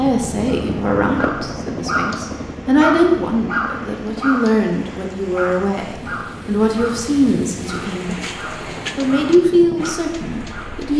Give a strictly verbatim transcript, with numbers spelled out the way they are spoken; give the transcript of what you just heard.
I say you were right, said the Sphinx, and I did wonder that what you learned when you were away, and what you have seen since you came back, what made you feel certain that you